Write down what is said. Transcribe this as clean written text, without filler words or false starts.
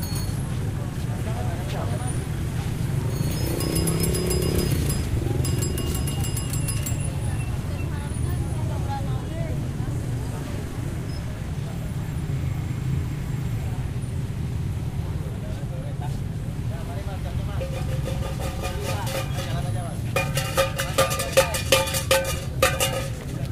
(no speech)